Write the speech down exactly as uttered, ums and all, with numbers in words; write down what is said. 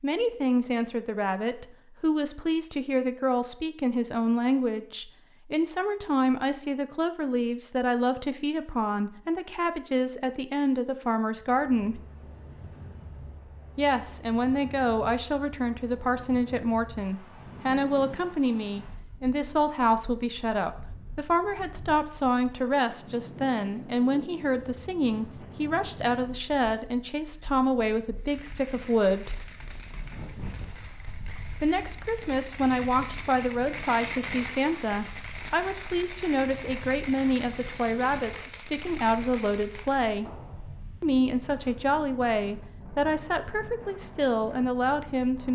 "Many things," answered the Rabbit, who was pleased to hear the girl speak in his own language. "In summer time I see the clover leaves that I love to feed upon, and the cabbages at the end of the farmer's garden." "Yes, and when they go I shall return to the parsonage at Morton. Hannah will accompany me, and this old house will be shut up." The farmer had stopped sawing to rest just then, and when he heard the singing he rushed out of the shed and chased Tom away with a big stick of wood. The next Christmas, when I walked by the roadside to see Santa, I was pleased to notice a great many of the toy rabbits sticking out of the loaded sleigh. Me in such a jolly way that I sat perfectly still and allowed him to